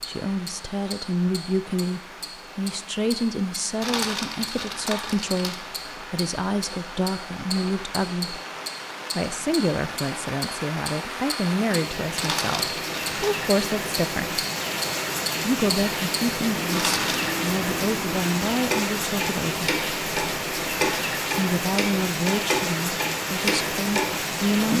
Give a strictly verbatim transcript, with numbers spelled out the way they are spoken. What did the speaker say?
She only stared at him rebukingly, and he straightened in his saddle with an effort at self-control, but his eyes got darker and he looked ugly. By a singular coincidence, he added, I've been married twice myself, so of course that's different. You go back and keep in peace, and I'll be over by and by and we'll talk it over. And without another word, she went, and just came, do you mind?